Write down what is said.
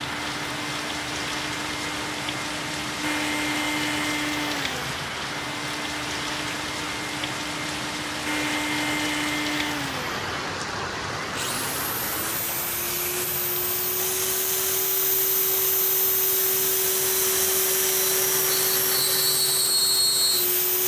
(no speech)